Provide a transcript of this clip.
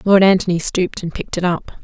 Lord Antony stooped and picked it up.